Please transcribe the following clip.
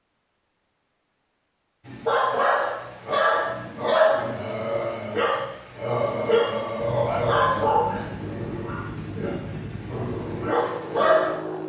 (no speech)